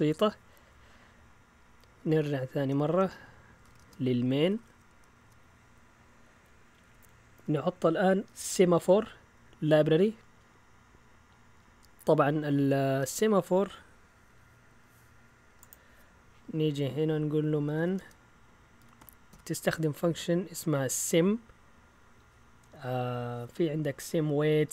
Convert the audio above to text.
بسيطة. نرجع ثاني مرة للمين، نحط الآن سيمافور لايبراري. طبعا السيمافور نيجي هنا نقول له مان تستخدم فانكشن اسمها sim. في عندك sim weight،